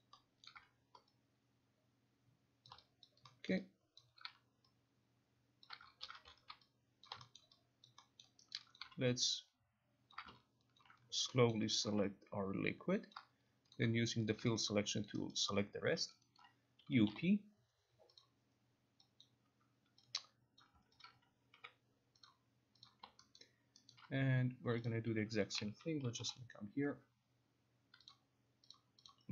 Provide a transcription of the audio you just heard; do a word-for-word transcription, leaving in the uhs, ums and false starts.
Okay. Let's slowly select our liquid. Then using the fill selection tool, select the rest. U P. And we're going to do the exact same thing. We're just going to come here,